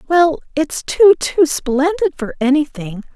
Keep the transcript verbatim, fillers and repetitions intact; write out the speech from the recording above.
Well, it's too, too splendid for anything.